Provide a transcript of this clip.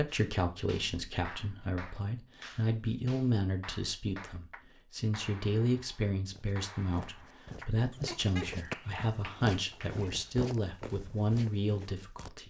"Accept your calculations, Captain," I replied, "and I'd be ill-mannered to dispute them, since your daily experience bears them out. But at this juncture, I have a hunch that we're still left with one real difficulty.